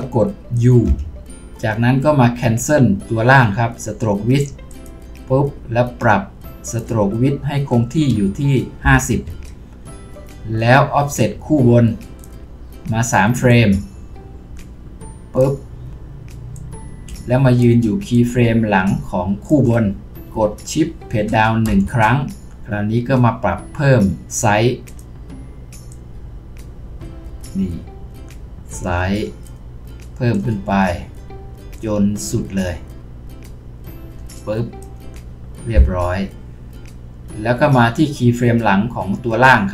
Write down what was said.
กด U จากนั้นก็มา cancel ตัวล่างครับ stroke width ปุ๊บแล้วปรับ stroke width ให้คงที่อยู่ที่50แล้ว offset คู่บนมา3เฟรมปุ๊บแล้วมายืนอยู่คีย์เฟรมหลังของคู่บนกด Shift Page Down 1 ครั้งคราวนี้ก็มาปรับเพิ่มไซส์นี่ไซส์เพิ่มขึ้นไปจนสุดเลยปุ๊บเรียบร้อยแล้วก็มาที่คีย์เฟรมหลังของตัวล่าง